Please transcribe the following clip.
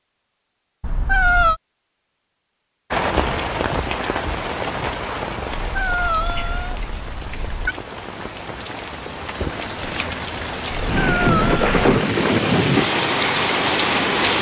(no speech)